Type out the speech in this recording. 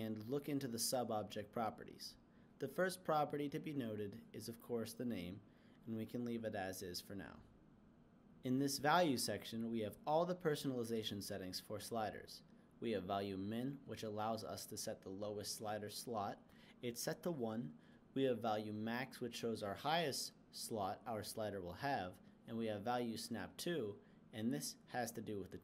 and look into the sub-object properties. The first property to be noted is of course the name, and we can leave it as is for now. In this value section, we have all the personalization settings for sliders. We have value min, which allows us to set the lowest slider slot. It's set to 1. We have value max, which shows our highest slot our slider will have, and we have value snap to, and this has to do with the